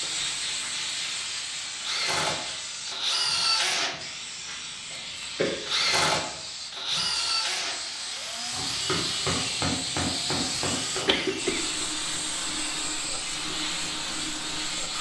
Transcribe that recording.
(no speech)